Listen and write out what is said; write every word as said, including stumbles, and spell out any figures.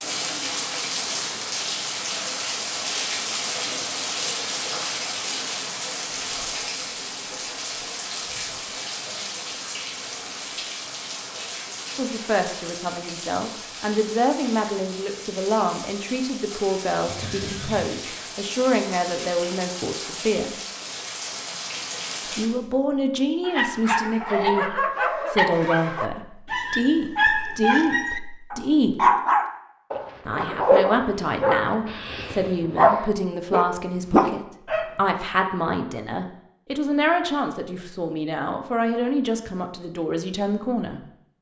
was the first to recover himself, and observing Madeleine's looks of alarm, entreated the poor girl to be composed, assuring her that there was no cause for fear. "You were born a genius, Mister Nickleby," said old Arthur. "Deep, deep, deep." "I have no appetite now," said Newman, putting the flask in his pocket. "I've had my dinner." "It was a narrow chance that you saw me now, for I had only just come up to the door as you turned the corner."